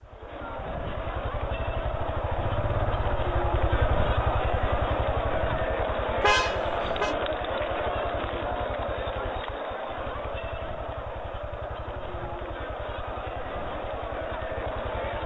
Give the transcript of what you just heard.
(no speech)